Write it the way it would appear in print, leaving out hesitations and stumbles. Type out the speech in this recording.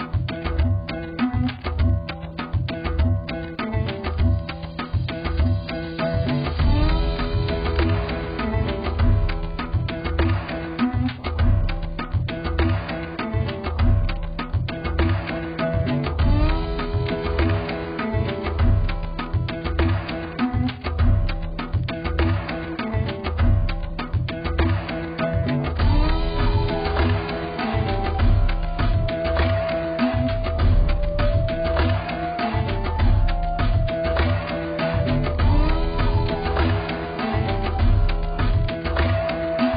(no speech)